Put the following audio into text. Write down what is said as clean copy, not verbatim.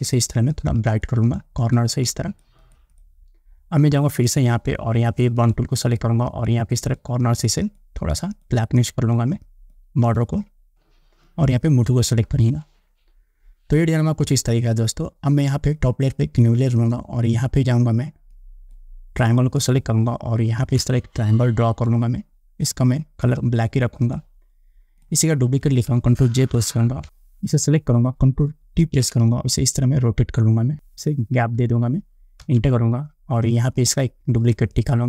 इसे इस तरह में थोड़ा ब्राइट कर लूँगा कॉर्नर से इस तरह। अब मैं जाऊँगा फिर से यहाँ पे और यहाँ पे बॉन्ड टूल को सेलेक्ट करूँगा और यहाँ पे इस तरह कॉर्नर से इसे थोड़ा सा ब्लैकनिश कर लूँगा मैं बॉर्डर को और यहाँ पे मुठू को सेलेक्ट करूँगा। तो ये डिजाइन में कुछ इस तरीका है दोस्तों। अब मैं यहाँ पे टॉप लेयर पे न्यू लेयर लूँगा और यहाँ पे जाऊँगा मैं ट्रायंगल को सेलेक्ट करूँगा और यहाँ पे इस तरह एक ट्रायंगल ड्रॉ कर लूँगा मैं। इसका मैं कलर ब्लैक ही रखूँगा। इसी का डुप्लीकेट लिख रहा हूँ, Ctrl+J प्रेस करूँगा, इसे सेलेक्ट करूँगा, Ctrl+T प्रेस करूँगा, इसे इस तरह मैं रोटेट कर लूँगा मैं, इसे गैप दे दूँगा मैं, इंटर करूँगा और यहाँ पे इसका एक डुप्लीकेट टिका लूँगा।